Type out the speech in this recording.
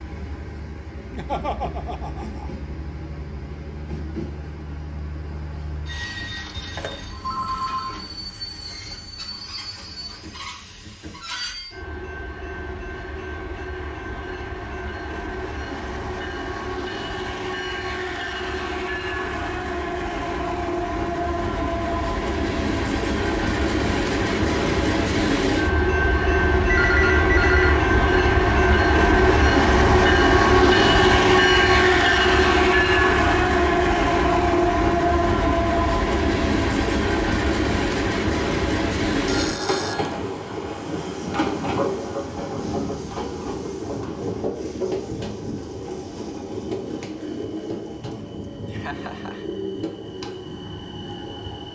(no speech)